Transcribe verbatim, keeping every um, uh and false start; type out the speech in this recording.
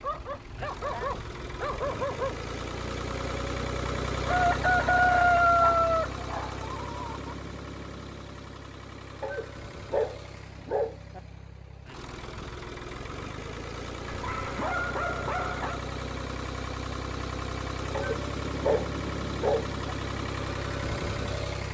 (no speech)